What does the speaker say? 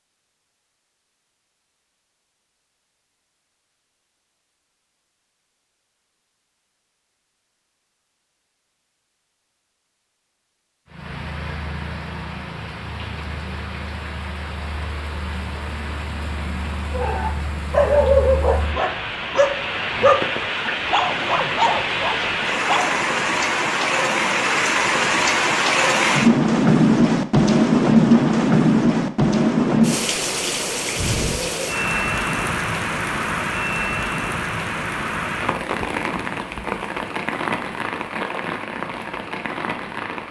(no speech)